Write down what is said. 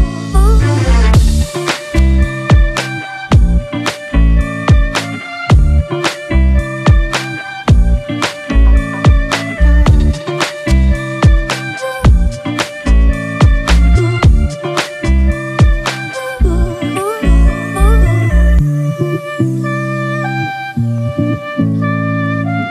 (no speech)